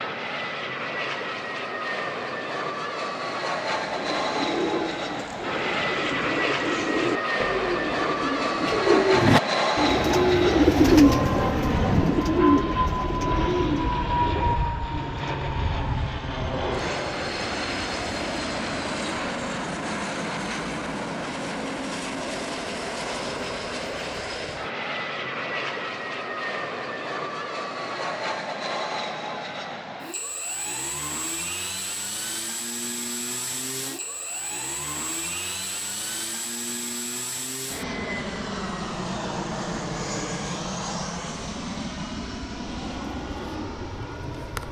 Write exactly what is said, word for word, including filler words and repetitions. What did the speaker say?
(no speech)